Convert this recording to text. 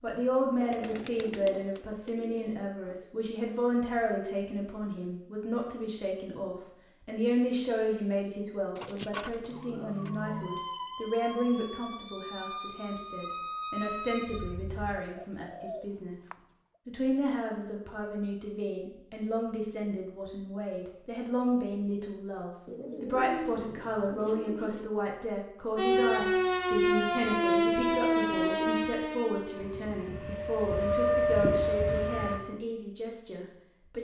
But the old man of the sea burden of parsimony and avarice, which he had voluntarily taken upon him, was not to be shaken off, and the only show he made of his wealth was by purchasing on his knighthood the rambling but comfortable house at Hampstead, and ostensibly retiring from active business. Between the houses of Parvenu Devine and long descended Wotton Wade there had long been little love. The bright spot of colour rolling across the white deck caught his eye. Stooping mechanically, he picked up the ball, and stepped forward to return it. It fallen, and took the girl's shapely hand with an easy gesture, but